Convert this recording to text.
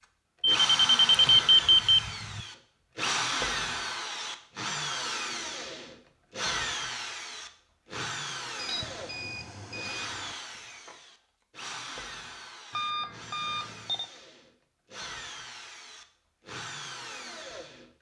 (no speech)